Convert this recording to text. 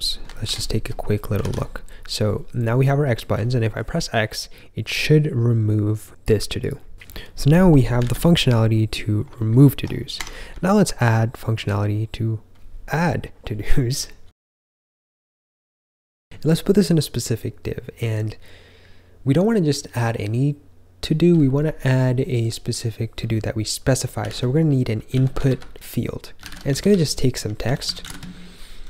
let's just take a quick little look. So now we have our X buttons, and if I press X, it should remove this to-do. So now we have the functionality to remove to-dos. Now let's add functionality to add to-dos. Let's put this in a specific div, and we don't want to just add any to-do, we want to add a specific to-do that we specify. So we're going to need an input field, and it's going to just take some text.